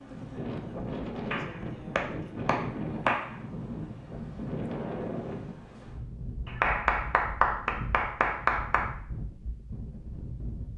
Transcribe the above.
(no speech)